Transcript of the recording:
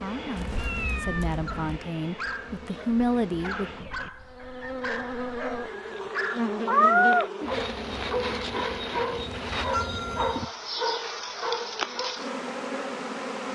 said Madame Fontaine, with the humility with...